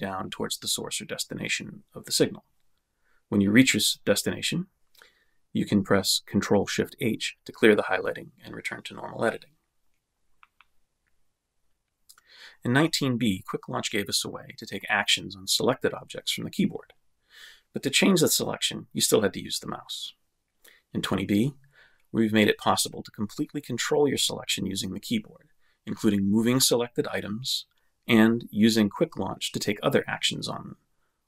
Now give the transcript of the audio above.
down towards the source or destination of the signal. When you reach your destination, you can press Ctrl-Shift-H to clear the highlighting and return to normal editing. In 19B, Quick Launch gave us a way to take actions on selected objects from the keyboard. But to change the selection, you still had to use the mouse. In 20B, we've made it possible to completely control your selection using the keyboard, including moving selected items and using Quick Launch to take other actions on them,